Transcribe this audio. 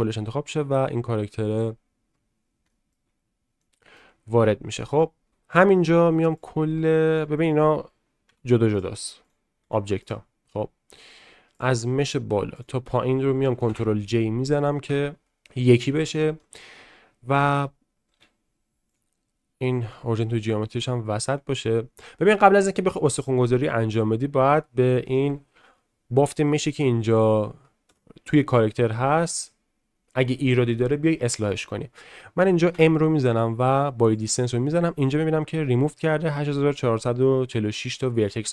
کلش انتخاب شه و این کاراکتر وارد میشه. خب همینجا میام کل ببین اینا جدا جداست آبجکت ها. خب از مش بالا تا پایین رو میام کنترل جی میزنم که یکی بشه و این اورجن تو جیومتریش هم وسط باشه. ببین قبل از اینکه بخوای استخوان گذاری انجام بدی باید به این بافت مشی که اینجا توی کاراکتر هست اگه ایرادی داره بیای اصلاحش کنی. من اینجا ام رو میزنم و بای دیستنس رو میزنم. اینجا میبینم که ریموو کرده 8446 تا ورتکس